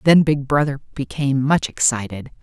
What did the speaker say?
Then Big Brother became much excited.